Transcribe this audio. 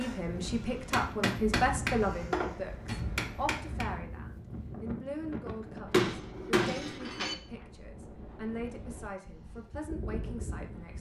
him, she picked up one of his best beloved books, Off to Fairyland, in blue and gold colours, with daintily coloured pictures, and laid it beside him for a pleasant waking sight the next